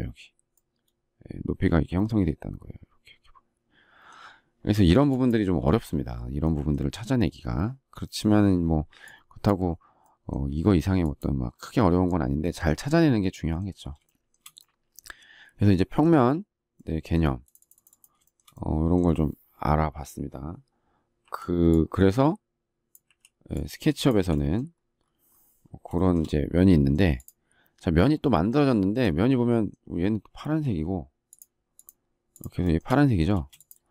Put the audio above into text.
여기 높이가 이렇게 형성이 되어 있다는 거예요. 이렇게. 그래서 이런 부분들이 좀 어렵습니다. 이런 부분들을 찾아내기가. 그렇지만 뭐 그렇다고 이거 이상의 어떤 막 크게 어려운 건 아닌데 잘 찾아내는 게 중요하겠죠. 그래서 이제 평면 개념 이런 걸 좀 알아봤습니다. 그래서 스케치업에서는 그런 이제 면이 있는데, 자, 면이 또 만들어졌는데, 면이 보면 얘는 파란색이고, 이렇게 해서 얘 파란색이죠.